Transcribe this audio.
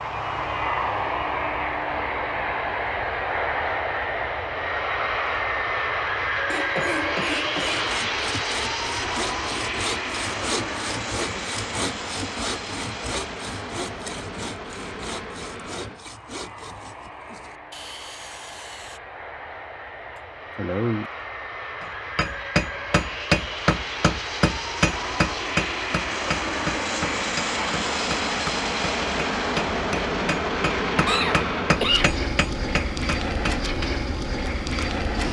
Hello.